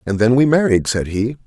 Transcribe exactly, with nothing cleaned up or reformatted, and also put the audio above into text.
And then we married, said he.